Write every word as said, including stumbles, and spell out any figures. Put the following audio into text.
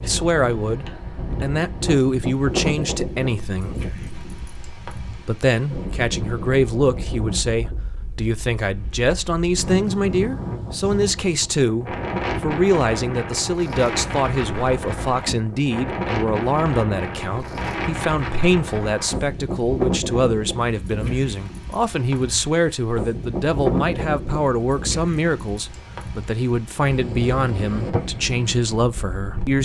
I swear I would. And that too, if you were changed to anything. But then, catching her grave look, he would say, "Do you think I'd jest on these things, my dear?" So in this case too, for realizing that the silly ducks thought his wife a fox indeed, and were alarmed on that account, he found painful that spectacle which to others might have been amusing. Often he would swear to her that the devil might have power to work some miracles, but that he would find it beyond him to change his love for her. Years